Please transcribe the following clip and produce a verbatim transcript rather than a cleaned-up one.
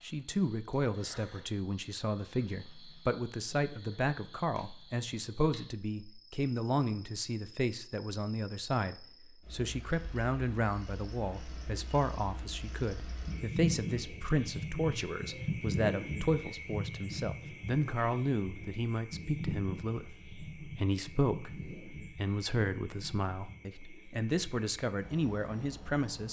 She too recoiled a step or two when she saw the figure, but with the sight of the back of Karl, as she supposed it to be, came the longing to see the face that was on the other side, so she crept round and round by the wall as far off as she could. The face of this prince of torturers was that of Teufelsbürst himself. Then Karl knew that he might speak to him of Lilith, and he spoke, and was heard with a smile. And this were discovered anywhere on his premises